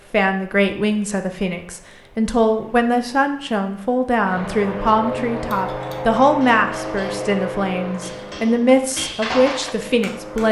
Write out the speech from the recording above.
fan the great wings of the phoenix, until, when the sun shone full down through the palm tree top, the whole mass burst into flames, in the midst of which the phoenix blazed